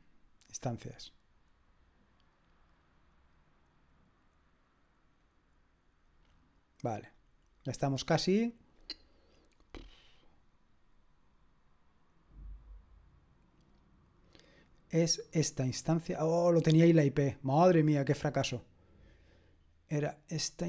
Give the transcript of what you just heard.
instancias. Vale, ya estamos casi. Es esta instancia. Oh, lo tenía ahí la IP. Madre mía, qué fracaso. Era esta